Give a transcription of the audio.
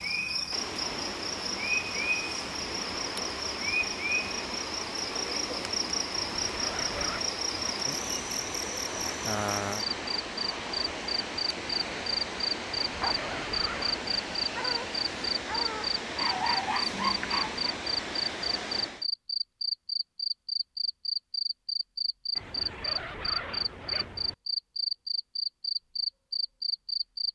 (no speech)